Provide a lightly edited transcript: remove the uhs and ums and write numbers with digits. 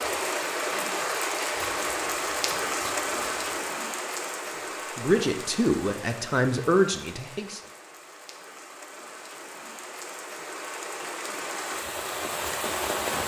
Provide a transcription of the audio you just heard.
Bridget, too, at times urged me to hasten.